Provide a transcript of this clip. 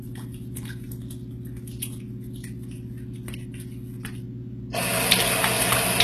(no speech)